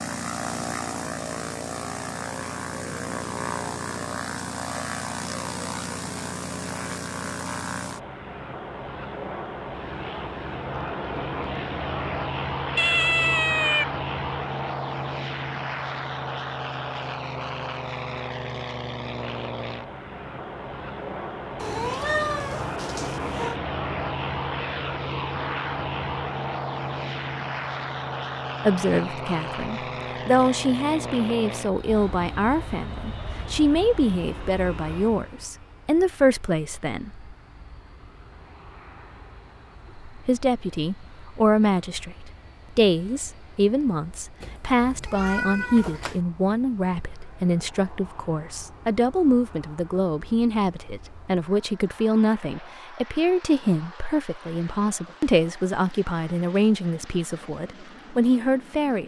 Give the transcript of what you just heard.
observed Catherine. Though she has behaved so ill by our family, she may behave better by yours. In the first place, then. His deputy, or a magistrate. Days, even months, passed by unheeded in one rapid and instructive course. A double movement of the globe he inhabited, and of which he could feel nothing, appeared to him perfectly impossible. Fuentes was occupied in arranging this piece of wood when he heard Fairy